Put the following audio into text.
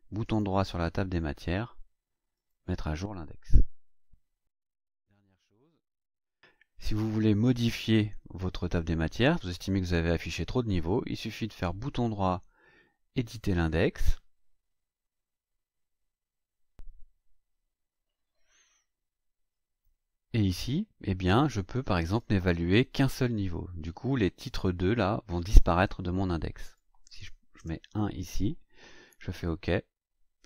Bouton droit sur la table des matières, mettre à jour l'index. Si vous voulez modifier votre table des matières, vous estimez que vous avez affiché trop de niveaux, il suffit de faire bouton droit, éditer l'index. Et ici, eh bien, je peux par exemple n'évaluer qu'un seul niveau. Du coup, les titres 2 là vont disparaître de mon index. Si je mets 1 ici, je fais OK,